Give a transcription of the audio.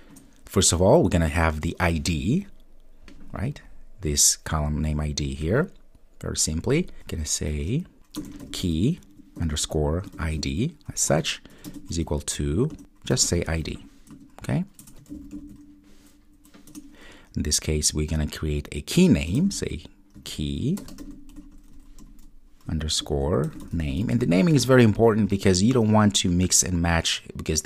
First of all, we're going to have the ID, right? This column name ID here. Very simply, going to say key underscore ID as such is equal to, just say ID, okay? In this case, we're going to create a key name, say key underscore name. And the naming is very important because you don't want to mix and match, because